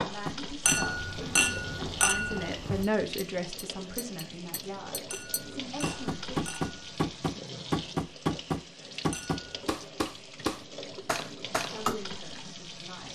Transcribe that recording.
finds in it a note addressed to some prisoner in that yard. It's an excellent thing.